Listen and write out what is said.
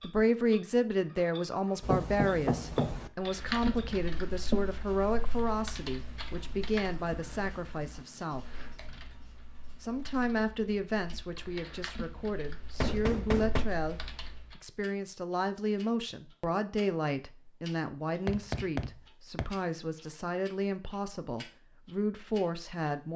The bravery exhibited there was almost barbarous, and was complicated with a sort of heroic ferocity which began by the sacrifice of self. Some time after the events which we have just recorded, Sieur Boulatruelle experienced a lively emotion. In broad daylight, in that widening street, surprise was decidedly impossible. Rude force had,